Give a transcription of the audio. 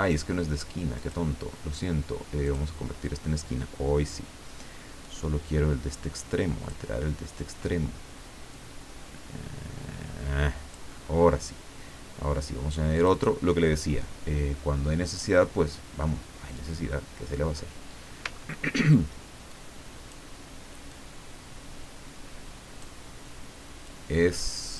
Ay, es que no es de esquina, qué tonto. Lo siento. Vamos a convertir este en esquina. Hoy sí. Solo quiero el de este extremo. Alterar el de este extremo. Ahora sí. Ahora sí, vamos a añadir otro. Lo que le decía. Cuando hay necesidad, pues vamos. Hay necesidad. ¿Qué se le va a hacer? Es